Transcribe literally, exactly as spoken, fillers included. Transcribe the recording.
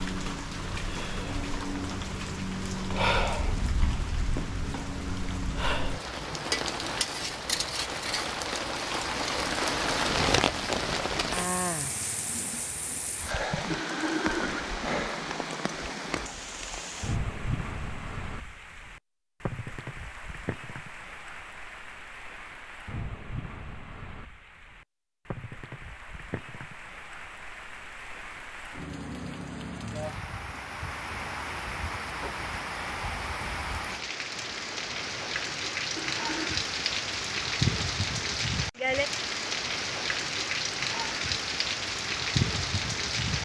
Galit.